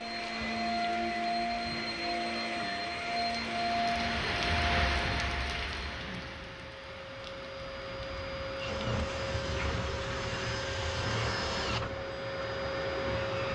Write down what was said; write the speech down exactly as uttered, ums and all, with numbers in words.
(no speech)